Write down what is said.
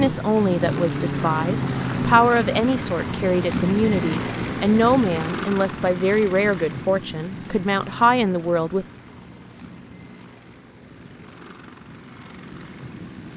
only that was despised, power of any sort carried its immunity, and no man, unless by very rare good fortune, could mount high in the world with